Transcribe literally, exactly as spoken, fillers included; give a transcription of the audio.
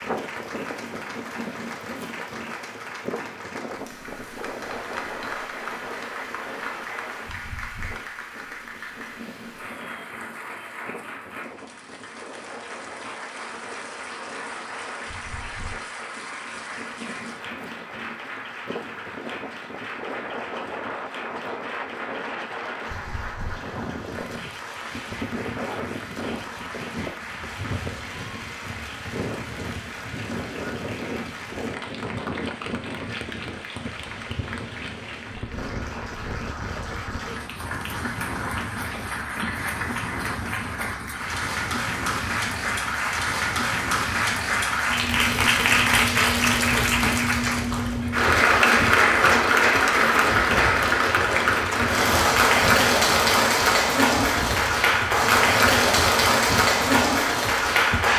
(no speech)